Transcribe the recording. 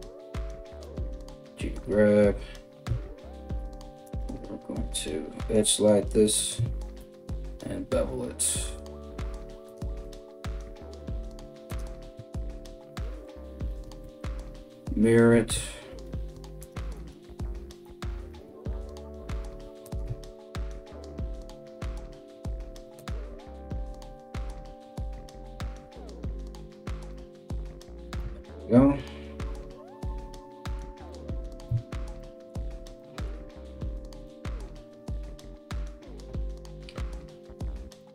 grab. We're going to edge slide this and bevel it. Mirror it. Go.